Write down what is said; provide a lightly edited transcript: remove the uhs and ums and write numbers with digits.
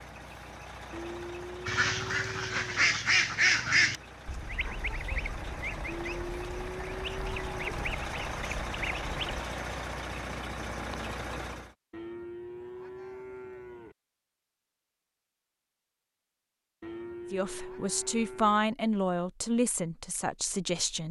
Vuth was too fine and loyal to listen to such suggestions.